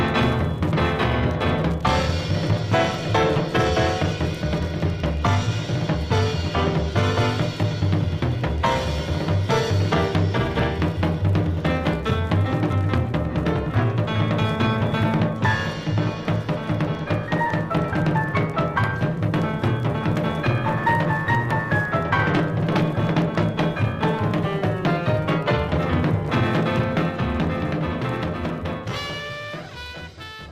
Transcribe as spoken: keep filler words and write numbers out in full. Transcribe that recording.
(no speech)